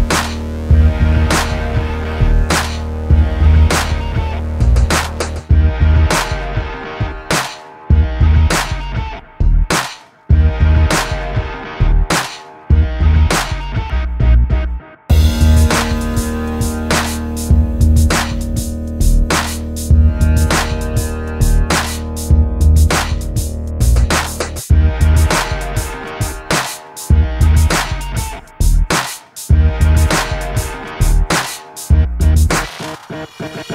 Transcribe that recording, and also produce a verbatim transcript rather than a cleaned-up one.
(no speech)